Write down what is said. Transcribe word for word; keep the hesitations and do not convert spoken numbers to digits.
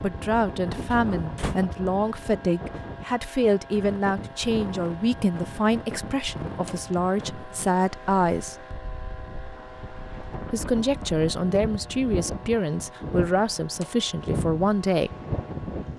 but drought and famine and long fatigue had failed even now to change or weaken the fine expression of his large, sad eyes. His conjectures on their mysterious appearance will rouse him sufficiently for one day.